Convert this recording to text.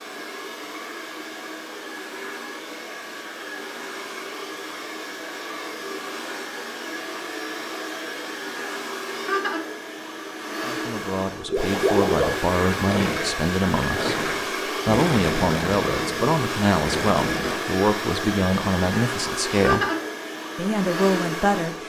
Abroad was paid for by the borrowed money expended among us. Not only upon the railroads, but on the canal as well, the work was begun on a magnificent scale. And the roll went better